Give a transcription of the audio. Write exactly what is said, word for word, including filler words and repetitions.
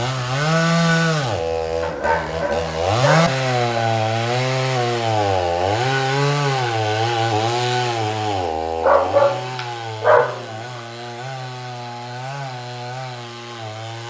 (no speech)